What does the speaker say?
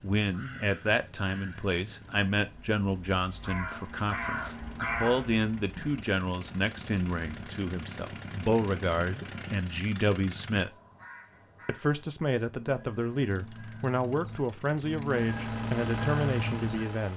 when, at that time and place, I met General Johnston for conference. He called in the two generals next in rank to himself, Beauregard and G.W. Smith. At first dismayed at the death of their leader, were now worked to a frenzy of rage and a determination to be avenged.